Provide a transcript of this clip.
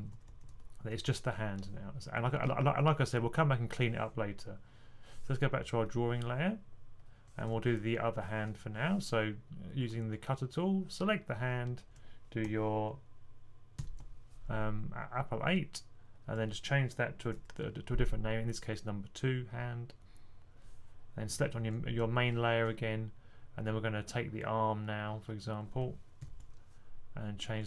It's just the hand now, and like I said, we'll come back and clean it up later. So let's go back to our drawing layer, and we'll do the other hand for now. So using the cutter tool, select the hand, do your Apple 8, and then just change that to a different name, in this case number 2 hand. Then select on your main layer again, and then we're going to take the arm now, for example, and change